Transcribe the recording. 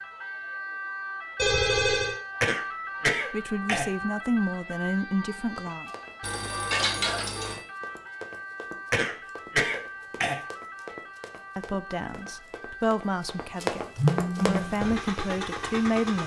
which would receive nothing more than an indifferent glance. At Bob Downs, 12 miles from Kattegat, where a family composed of 2 maiden